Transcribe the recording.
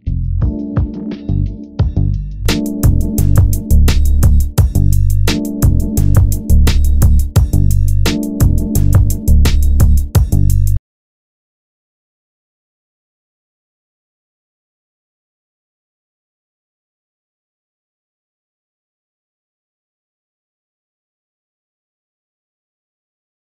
(no speech)